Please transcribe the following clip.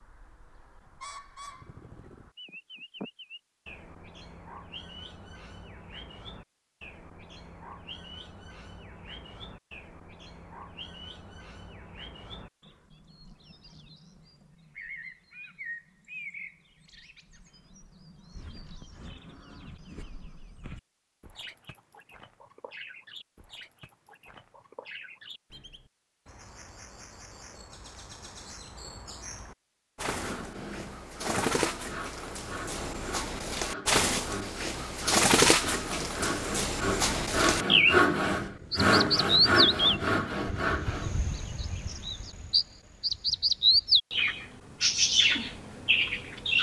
(no speech)